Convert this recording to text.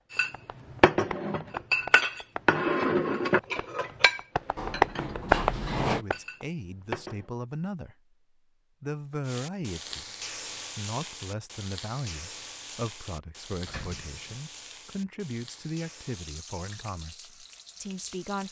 To its aid the staple of another, the variety, not less than the value, of products for exportation contributes to the activity of foreign commerce. Team speak on.